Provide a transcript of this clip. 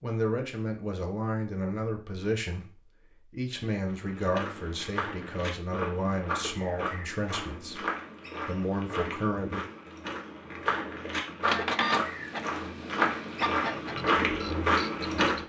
When the regiment was aligned in another position, each man's regard for safety caused another line of small entrenchments. The mournful current